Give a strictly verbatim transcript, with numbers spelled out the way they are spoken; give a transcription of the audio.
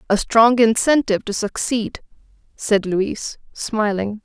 A strong incentive to succeed, said Louise, smiling.